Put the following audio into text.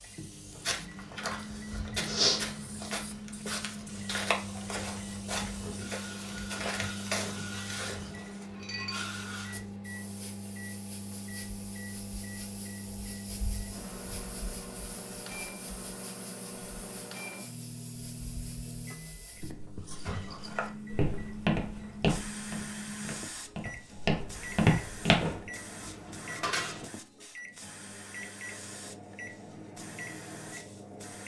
(no speech)